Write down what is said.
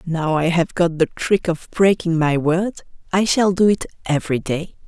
Now I have got the trick of breaking my word, I shall do it every day.